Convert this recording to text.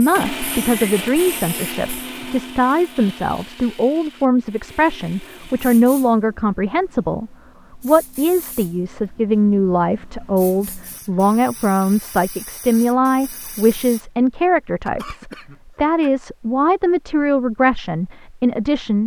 must, because of the dream censorship, disguise themselves through old forms of expression which are no longer comprehensible. What is the use of giving new life to old, long-outgrown psychic stimuli, wishes, and character types? That is why the material regression, in addition